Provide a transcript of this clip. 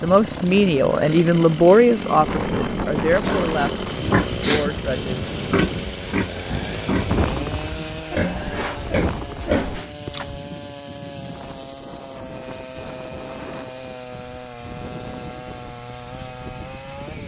The most menial and even laborious offices are therefore left for such as